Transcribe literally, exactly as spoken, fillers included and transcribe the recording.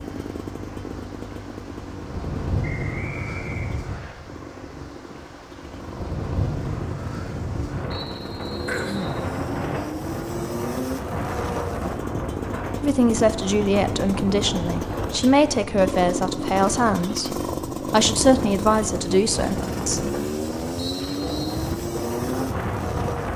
Everything is left to Juliet unconditionally. She may take her affairs out of Hale's hands. I should certainly advise her to do so.